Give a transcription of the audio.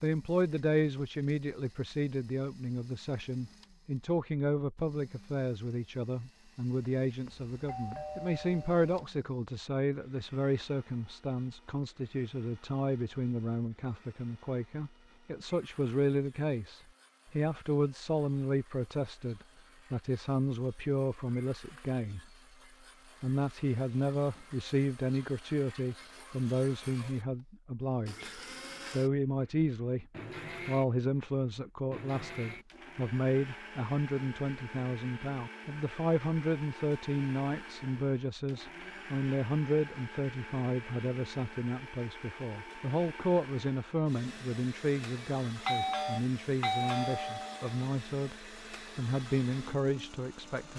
They employed the days which immediately preceded the opening of the session in talking over public affairs with each other and with the agents of the government. It may seem paradoxical to say that this very circumstance constituted a tie between the Roman Catholic and the Quaker, yet such was really the case. He afterwards solemnly protested that his hands were pure from illicit gain, and that he had never received any gratuity from those whom he had obliged, though he might easily, while his influence at court lasted, have made £120,000. Of the 513 knights and burgesses, only 135 had ever sat in that place before. The whole court was in a ferment with intrigues of gallantry and intrigues of ambition, of knighthood, and had been encouraged to expect